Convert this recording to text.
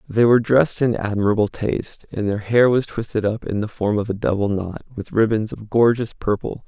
They were dressed in admirable taste, and their hair was twisted up in the form of a double knot, with ribbons of gorgeous purple,